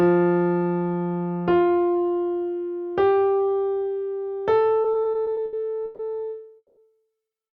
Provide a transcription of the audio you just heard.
(no speech)